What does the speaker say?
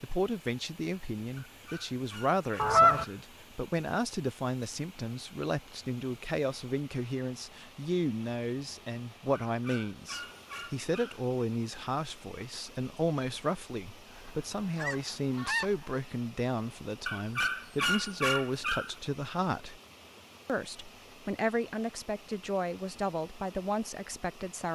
The porter ventured the opinion that she was rather excited, but when asked to define the symptoms, relapsed into a chaos of incoherence, "you knows," and "what I means." He said it all in his harsh voice and almost roughly, but somehow he seemed so broken down for the time that Mrs. Earle was touched to the heart. First, when every unexpected joy was doubled by the once expected sorrow.